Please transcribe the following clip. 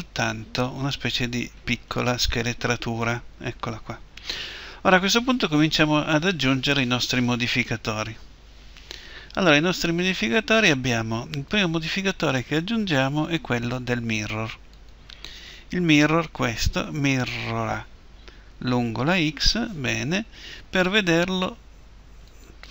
soltanto una specie di piccola scheletratura, eccola qua. Ora a questo punto cominciamo ad aggiungere i nostri modificatori. Allora, i nostri modificatori abbiamo, il primo modificatore che aggiungiamo è quello del mirror. Il mirror, questo, mirrora lungo la X, bene, per vederlo